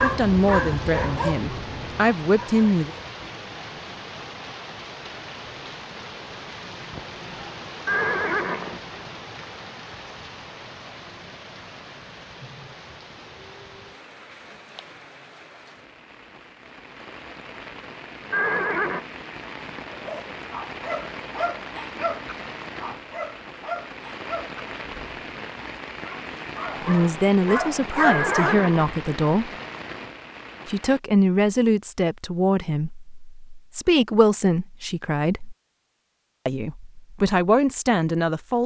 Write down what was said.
I've done more than threaten him. I've whipped him with... and was then a little surprised to hear a knock at the door. She took an irresolute step toward him. "Speak, Wilson," she cried. "You, but I won't stand another false